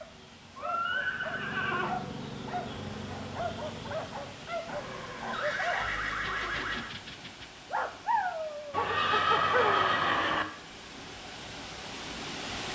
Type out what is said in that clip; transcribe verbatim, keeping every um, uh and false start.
(no speech)